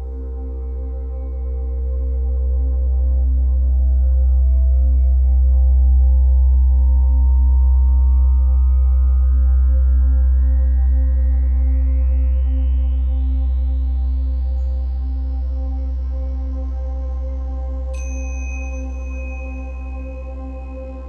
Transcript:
(no speech)